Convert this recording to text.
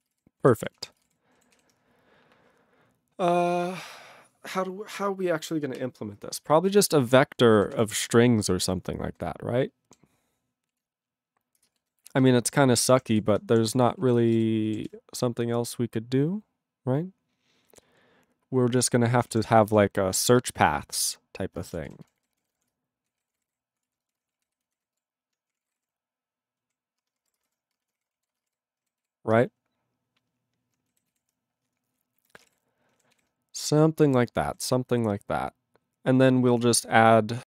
Perfect. How are we actually going to implement this? Probably just a vector of strings or something like that, right? I mean, it's kind of sucky, but there's not really something else we could do, right? We're just going to have like a search paths type of thing. Right? Something like that, something like that. And then we'll just add